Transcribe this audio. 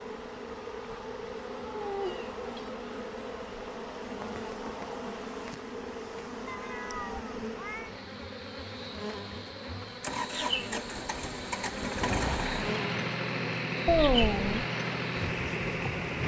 Hmm.